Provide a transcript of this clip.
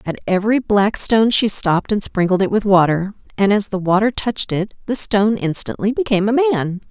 At every black stone she stopped and sprinkled it with water, and as the water touched it, the stone instantly became a man.